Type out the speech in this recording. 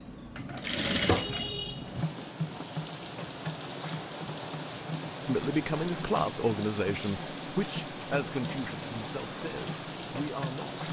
Ultimately becoming a class organization, which, as Confucius himself says, we are not.